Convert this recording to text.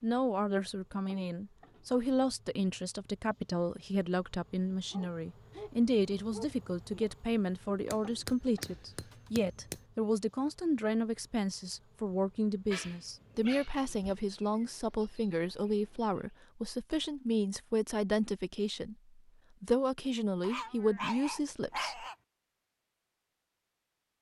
No orders were coming in, so he lost the interest of the capital he had locked up in machinery. Indeed, it was difficult to get payment for the orders completed. Yet, there was the constant drain of expenses for working the business. The mere passing of his long, supple fingers over a flower was sufficient means for its identification, though occasionally he would use his lips.